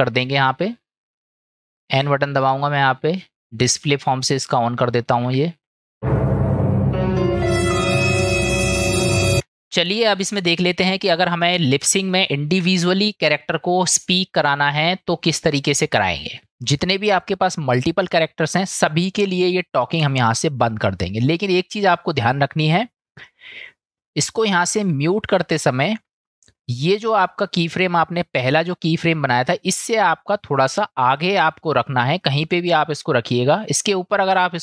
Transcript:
कर देंगे यहाँ पे। एन बटन दबाऊंगा मैं यहाँ पे, डिस्प्ले फॉर्म से इसका ऑन कर देता हूँ ये। चलिए अब इसमें देख लेते हैं कि अगर हमें लिपसिंग में इंडिविजुअली कैरेक्टर को स्पीक कराना है तो किस तरीके से कराएंगे। जितने भी आपके पास मल्टीपल कैरेक्टर्स हैं सभी के लिए ये टॉकिंग हम यहाँ से बंद कर देंगे। लेकिन एक चीज़ आपको ध्यान रखनी है, इसको यहाँ से म्यूट करते समय ये जो आपका की फ्रेम, आपने पहला जो की फ्रेम बनाया था, इससे आपका थोड़ा सा आगे आपको रखना है। कहीं पे भी आप इसको रखिएगा, इसके ऊपर अगर आप